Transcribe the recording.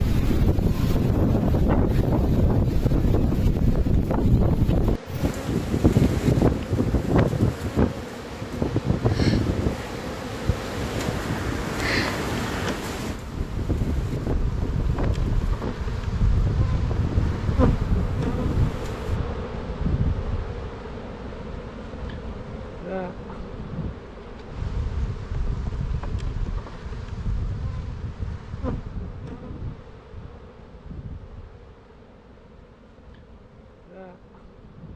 (no speech)